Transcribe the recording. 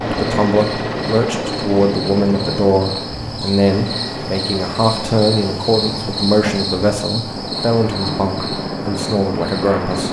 The tumbler lurched toward the woman at the door, and then, making a half-turn in accordance with the motion of the vessel, fell into his bunk and snored like a grampus.